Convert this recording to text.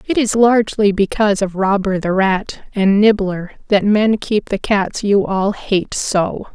It is largely because of Robber the Rat and Nibbler that men keep the cats you all hate so.